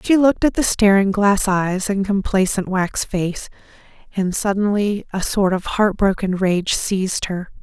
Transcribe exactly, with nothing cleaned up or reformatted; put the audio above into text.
She looked at the staring glass eyes and complacent wax face, and suddenly a sort of heartbroken rage seized her.